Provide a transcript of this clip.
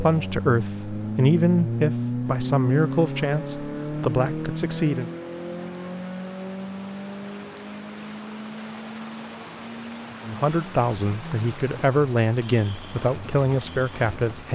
plunged to earth, and even if, by some miracle of chance, the black could succeed in $100,000 that he could ever land again without killing his fair captive